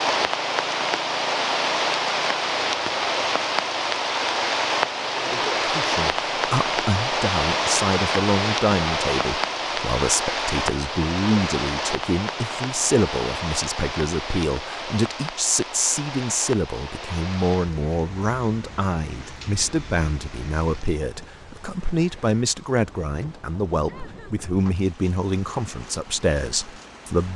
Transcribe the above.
Up and down the side of the long dining table, while the spectators greedily took in every syllable of Mrs. Pegler's appeal, and at each succeeding syllable became more and more round-eyed. Mr. Bounderby now appeared, accompanied by Mr. Gradgrind and the whelp, with whom he had been holding conference upstairs. The